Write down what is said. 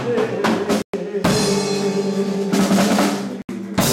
(no speech)